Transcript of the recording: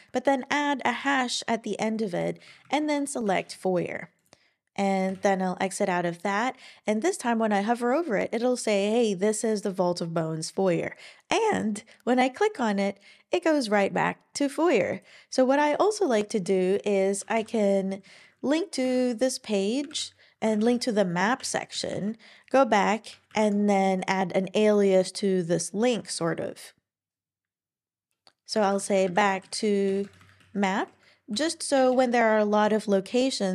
but then add a hash at the end of it and then select Foyer. And then I'll exit out of that. And this time when I hover over it, it'll say, hey, this is the Vault of Bones Foyer. And when I click on it, it goes right back to Foyer. So what I also like to do is I can link to this page and link to the map section, go back and then add an alias to this link sort of. So I'll say back to map, just so when there are a lot of locations